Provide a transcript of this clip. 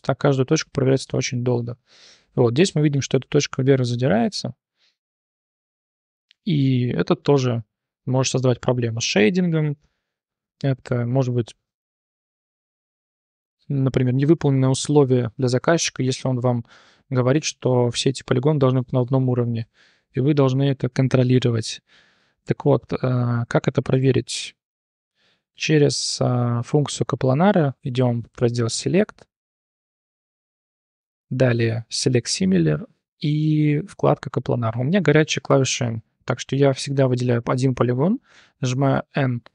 Так каждую точку проверять это очень долго. Вот здесь мы видим, что эта точка вверх задирается. И это тоже может создавать проблемы с шейдингом. Это может быть, например, невыполненное условие для заказчика, если он вам говорит, что все эти полигоны должны быть на одном уровне, и вы должны это контролировать. Так вот, как это проверить? Через функцию Капланара идем в раздел Select, далее Select Similar и вкладка Капланар. У меня горячие клавиши, так что я всегда выделяю один полигон, нажимаю N,